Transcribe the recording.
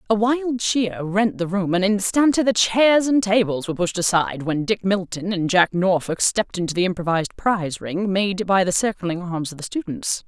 A wild cheer rent the room, and instanter the chairs and tables were pushed aside when Dick Milton and Jack Norfolk stepped into the improvised prize ring made by the circling arms of the students.